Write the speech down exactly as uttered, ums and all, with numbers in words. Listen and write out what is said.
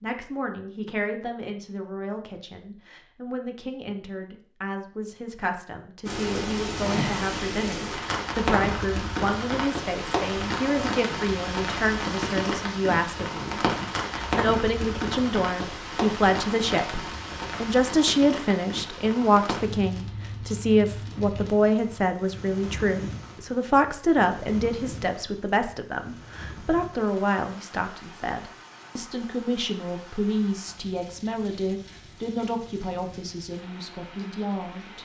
Next morning he carried them into the royal kitchen, and when the king entered, as was his custom, to see what he was going to have for dinner, the bridegroom flung them in his face, saying, "Here is a gift for you in return for the services you ask of me," and opening the kitchen door he fled to the ship. And just as she had finished, in walked the king, to see if what the boy had said was really true. So the fox stood up and did his steps with the best of them, but after a while he stopped and said, "Assistant Commissioner of Police T. X. Meredith did not occupy offices in New Scotland Yard."